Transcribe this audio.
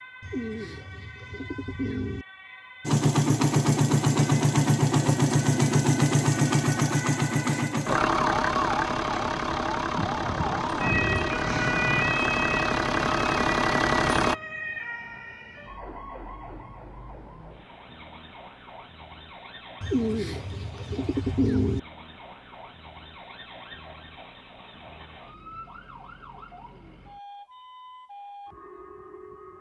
(no speech)